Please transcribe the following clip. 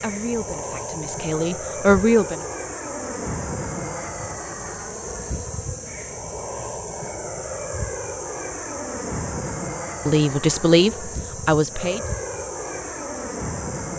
A real benefactor, Miss Cayley. A real benefactor. Believe or disbelieve, I was paid